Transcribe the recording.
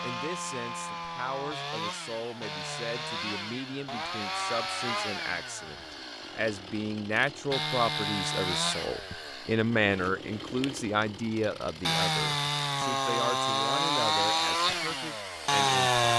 In this sense, the powers of the soul may be said to be a medium between substance and accident, as being natural properties of the soul, in a manner, includes the idea of the other, since they are to one another as perfect and